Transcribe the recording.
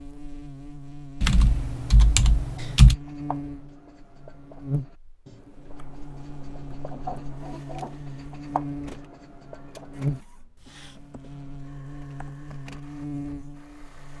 (no speech)